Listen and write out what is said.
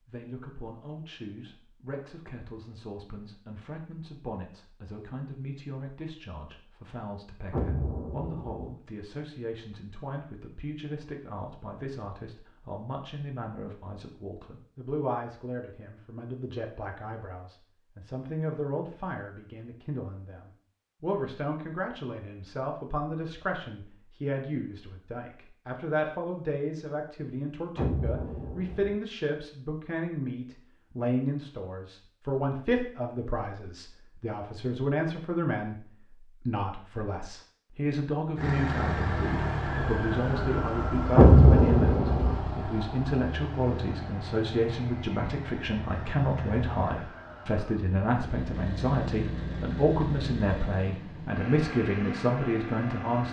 They look upon old shoes, wrecks of kettles and saucepans, and fragments of bonnets as a kind of meteoric discharge for fowls to peck at. On the whole, the associations entwined with the pugilistic art by this artist are much in the manner of Isaac Walton. The blue eyes glared at him from under the jet-black eyebrows, and something of their old fire began to kindle in them. Wolverstone congratulated himself upon the discretion he had used with Dyke. After that followed days of activity in Tortuga, refitting the ships, boucanning meat, laying in stores. For 1/5 of the prizes, the officers would answer for their men, not for less. He is a dog of the Newfoundland breed, for whose honesty I would beat back as many a mount, and whose intellectual qualities in association with dramatic fiction I cannot rate high, vested in an aspect of anxiety, an awkwardness in their play, and a misgiving that somebody is going to harm